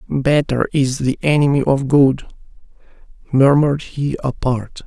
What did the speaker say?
Better is the enemy of good, murmured he apart.